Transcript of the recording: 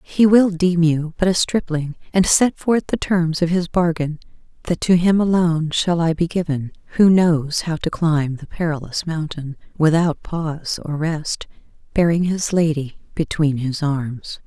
he will deem you but a stripling, and set forth the terms of his bargain, that to him alone shall I be given, who knows how to climb the perilous mountain, without pause or rest, bearing his lady between his arms.